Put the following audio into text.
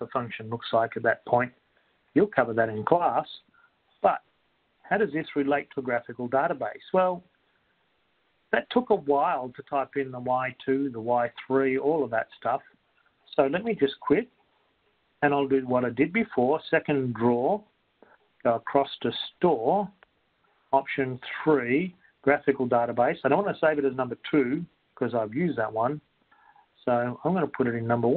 the function looks like at that point. You'll cover that in class. But how does this relate to a graphical database? Well, that took a while to type in the Y2, the Y3, all of that stuff. So let me just quit, and I'll do what I did before, second draw, go across to store, option 3, graphical database. I don't want to save it as number 2 because I've used that one. So I'm going to put it in number 1.